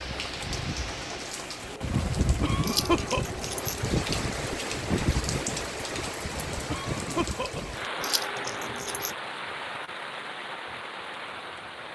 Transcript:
(no speech)